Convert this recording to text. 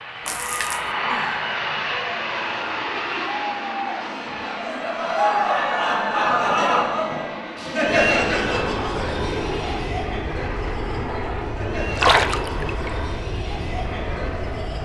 (no speech)